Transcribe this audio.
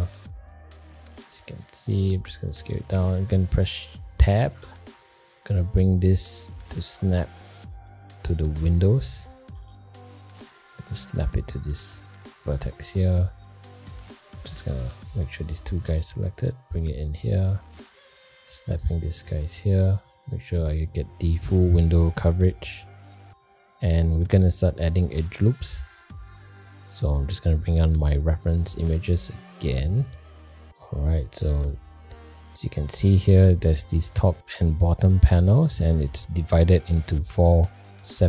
As you can see, I'm just gonna scale it down. I'm gonna press tab. Gonna bring this to snap to the windows. Snap it to this vertex here. Just gonna make sure these two guys selected, bring it in here, snapping these guys here, make sure I get the full window coverage, and we're gonna start adding edge loops. So I'm just gonna bring on my reference images again. Alright, so as you can see here, there's these top and bottom panels, and it's divided into 4